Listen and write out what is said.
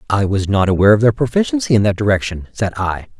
I was not aware of their proficiency in that direction, said I.